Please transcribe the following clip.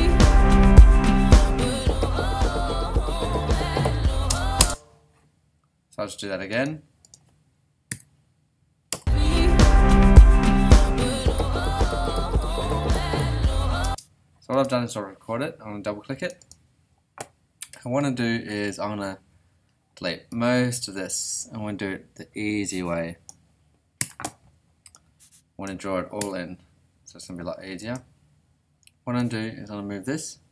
So I'll just do that again. So what I've done is I'll record it. I'm going to double click it. What I want to do is I'm going to delete most of this. I want to do it the easy way. I want to draw it all in, so it's going to be a lot easier. What I'm going to do is I'm going to move this